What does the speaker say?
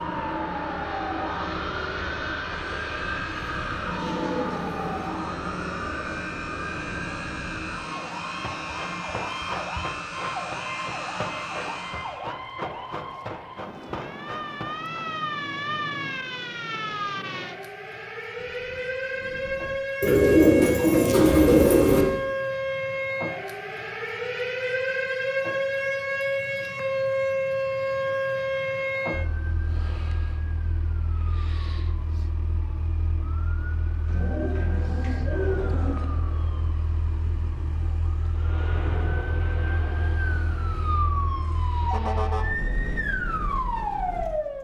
(no speech)